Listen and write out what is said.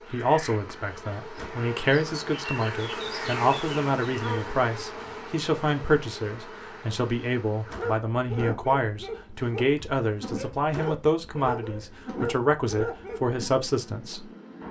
He also expects that, when he carries his goods to market, and offers them at a reasonable price, he shall find purchasers, and shall be able, by the money he acquires, to engage others to supply him with those commodities which are requisite for his subsistence.